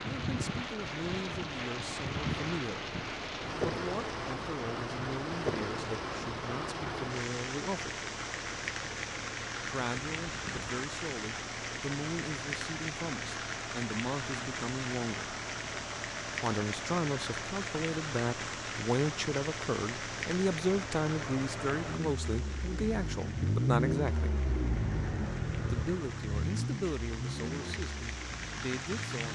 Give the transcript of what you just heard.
I have been speaking of millions of years somewhat familiarly. But what, after all, is a million years that should not speak familiarly of it? Gradually, but very slowly, the moon is receding from us, and the month is becoming longer. Modern astronomers have calculated that when it should have occurred, and the observed time agrees very closely with the actual, but not exactly. Stability or instability of the solar system, they did so